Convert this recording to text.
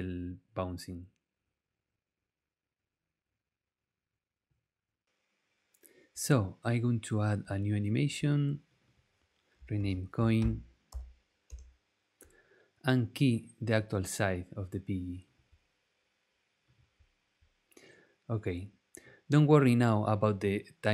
el bouncing. So I'm going to add a new animation, rename coin, and key the actual size of the piggy. Okay, don't worry now about the time